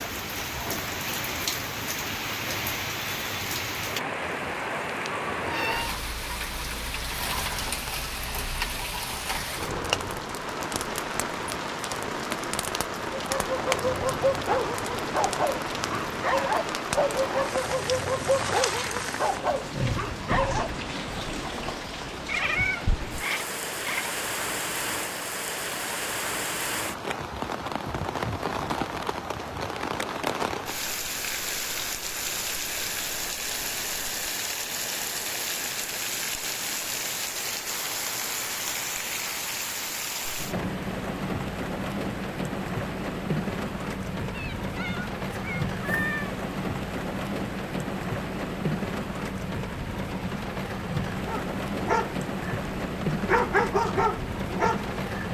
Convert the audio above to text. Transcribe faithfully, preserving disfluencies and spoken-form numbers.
(no speech)